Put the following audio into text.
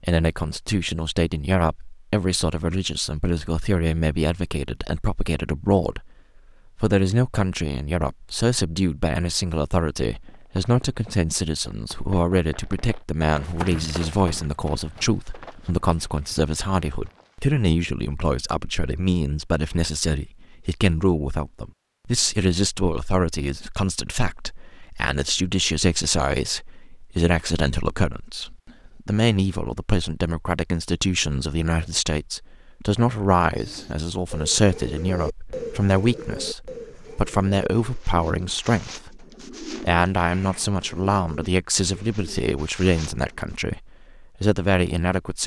In a constitutional state in Europe, every sort of religious and political theory may be advocated and propagated abroad, for there is no country in Europe so subdued by any single authority as not to contain citizens who are ready to protect the man who raises his voice in the cause of truth from the consequences of his hardihood. Tyranny usually employs arbitrary means, but if necessary, it can rule without them. This irresistible authority is a constant fact, and its judicious exercise is an accidental occurrence. The main evil of the present democratic institutions of the United States does not arise, as is often asserted in Europe, from their weakness, but from their overpowering strength. And I am not so much alarmed at the excessive liberty which reigns in that country, as at the very inadequate